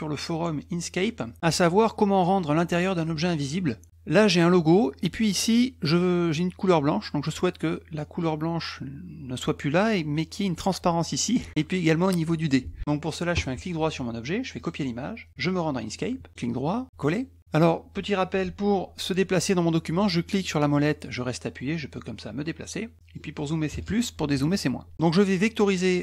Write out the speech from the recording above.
sur le forum Inkscape, à savoir comment rendre l'intérieur d'un objet invisible. Là j'ai un logo, et puis ici j'ai une couleur blanche, donc je souhaite que la couleur blanche ne soit plus là, mais qu'il y ait une transparence ici, et puis également au niveau du dé. Donc pour cela je fais un clic droit sur mon objet, je fais copier l'image, je me rends dans Inkscape, clic droit, coller. Alors petit rappel, pour se déplacer dans mon document, je clique sur la molette, je reste appuyé, je peux comme ça me déplacer, et puis pour zoomer c'est plus, pour dézoomer c'est moins. Donc je vais vectoriser